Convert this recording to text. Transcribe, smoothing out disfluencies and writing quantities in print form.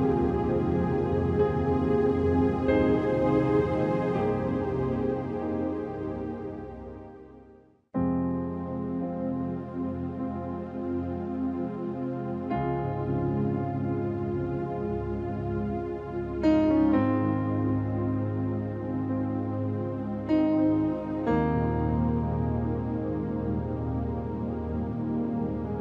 (no speech)